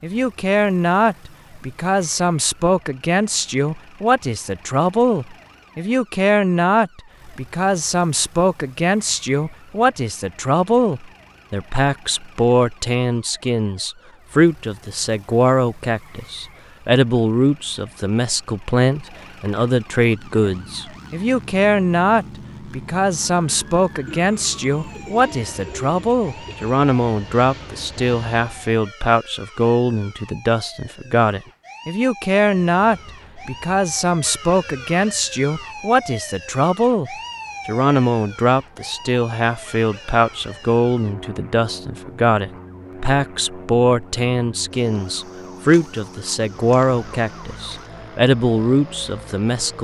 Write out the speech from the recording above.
If you care not, because some spoke against you, what is the trouble? If you care not, because some spoke against you, what is the trouble? Their packs bore tanned skins, fruit of the saguaro cactus, edible roots of the mescal plant, and other trade goods. If you care not, because some spoke against you, what is the trouble? Geronimo dropped the still half-filled pouch of gold into the dust and forgot it. If you care not, because some spoke against you, what is the trouble? Geronimo dropped the still half-filled pouch of gold into the dust and forgot it. Packs bore tanned skins, fruit of the saguaro cactus, edible roots of the mescal